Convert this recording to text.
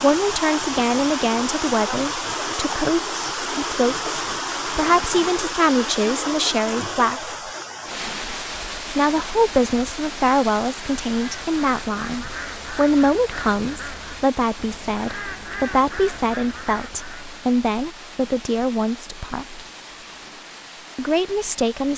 One returns again and again to the weather, to coats and cloaks, perhaps even to sandwiches and the sherry flask. Now the whole business of a farewell is contained in that line. When the moment comes, let that be said and felt, and then let the dear ones depart. A great mistake on the